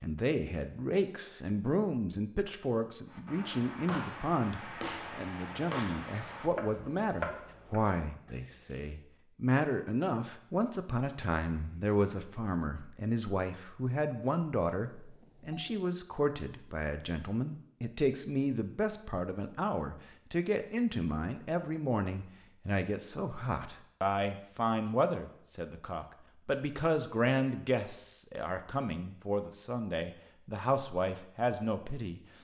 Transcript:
and they had rakes and brooms and pitchforks reaching into the pond. And the gentleman asked what was the matter. "Why," they say, "matter enough. Once upon a time there was a farmer and his wife who had one daughter, and she was courted by a gentleman. It takes me the best part of an hour to get into mine every morning, and I get so hot." "By fine weather," said the Cock; "but because grand guests are coming for the Sunday, the housewife has no pity.